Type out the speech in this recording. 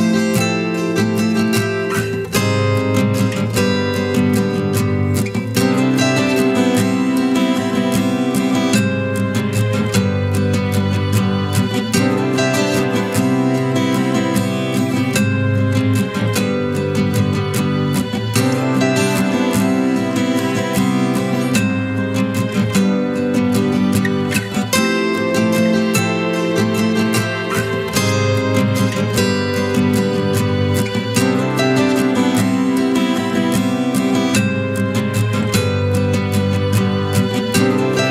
(no speech)